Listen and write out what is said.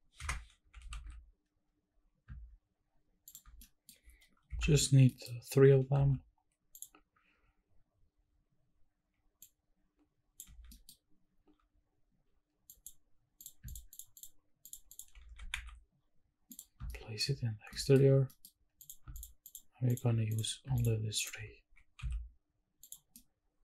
Just need 3 of them. Place it in the exterior. We're gonna use only these 3.